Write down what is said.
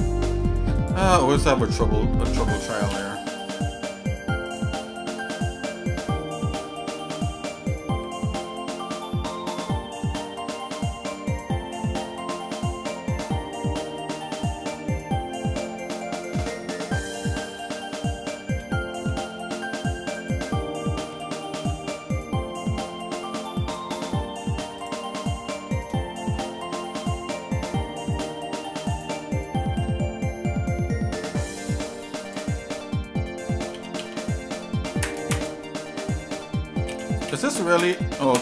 Let's have a trouble trial there. Is this really? Oh,